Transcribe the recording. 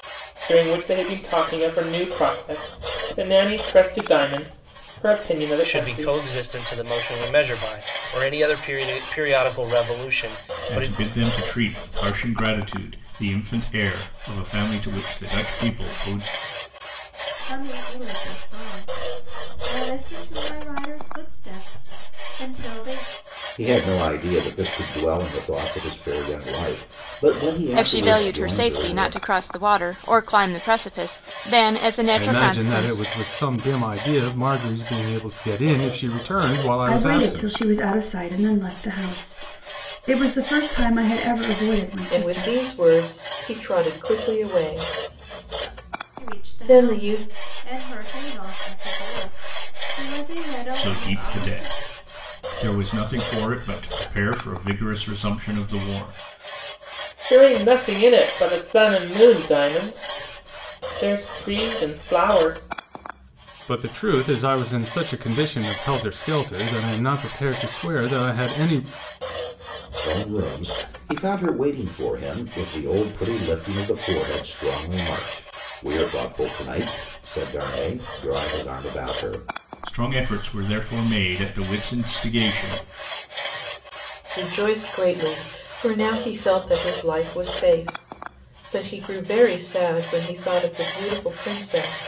during which they had been talking of her new prospects, that Nanny expressed to Diamond her opinion of the should be coexistent to the motion we measure by, or any other periodical revolution. And to bid them to treat with harsh ingratitude the infant heir of a family to which the Dutch people owed. Some English song. I listened to my rider's footsteps until they... He had no idea that this could dwell in the thoughts of his fair young wife. But when he if she valued her safety not to cross the water or climb the precipice, then, as a natural consequence... I imagine that it was with some dim idea of Marjorie's being able to get in if she returned while I was absent. I waited till she was out of sight and then left the house. It was the first time I had ever avoided my sister. And with these words, he trotted quickly away. Then the youth and her came off at the door. There was a meadow so deep the dead. There was nothing for it but to prepare for a vigorous resumption of the war. There ain't nothing in it but the sun and moon, Diamond. There's trees and flowers. But the truth is I was in such a condition of helter-skelter that I am not prepared to swear that I had any... From rooms, he found her waiting for him with the old pretty lifting of the forehead strongly marked. "We are thoughtful tonight," said Darnay, drawing his arm about her. Strong efforts were therefore made at DeWitt's instigation. He rejoiced greatly, for now he felt that his life was safe. But he grew very sad when he thought of the beautiful princess